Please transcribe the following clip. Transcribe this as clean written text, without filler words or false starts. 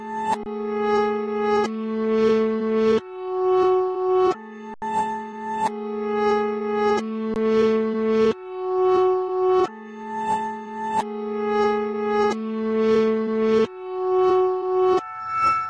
(no speech)